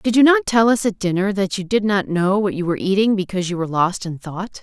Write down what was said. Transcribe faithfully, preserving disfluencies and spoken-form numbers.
Did you not tell us at dinner that you did not know what you were eating because you were lost in thought?